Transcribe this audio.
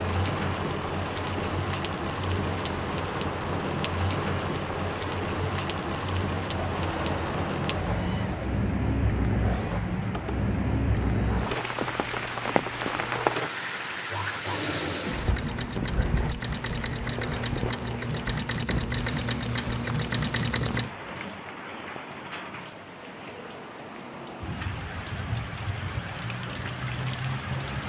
(no speech)